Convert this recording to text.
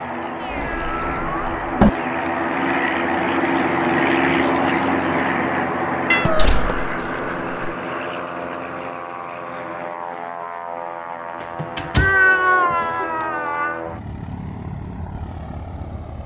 (no speech)